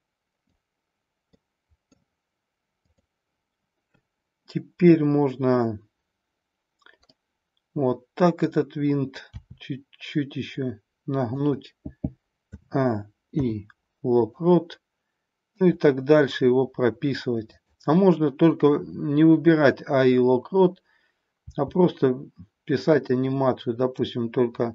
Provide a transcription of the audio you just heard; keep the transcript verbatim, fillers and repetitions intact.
Теперь можно вот так этот винт чуть-чуть еще нагнуть. А, и локрот. Ну и так дальше его прописывать. А можно только не выбирать А и локрот, а просто писать анимацию. Допустим, только